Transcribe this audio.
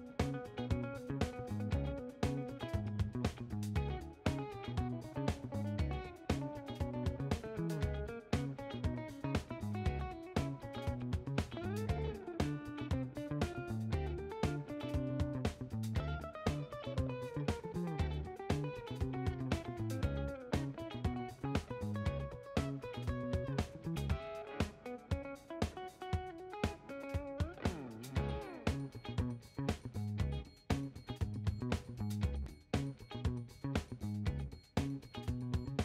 (no speech)